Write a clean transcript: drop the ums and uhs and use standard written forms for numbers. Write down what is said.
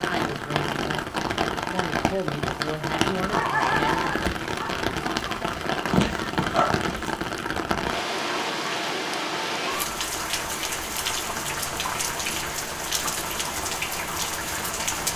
I was running that. Someone told me before. Have you on it?